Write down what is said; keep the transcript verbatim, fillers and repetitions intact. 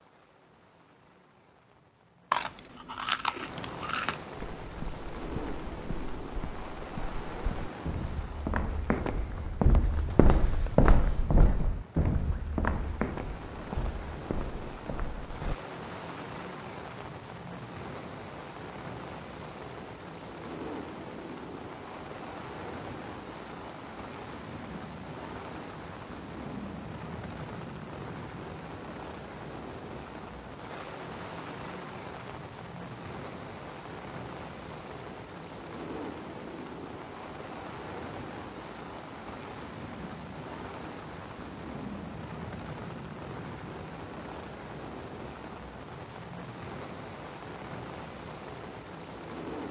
(no speech)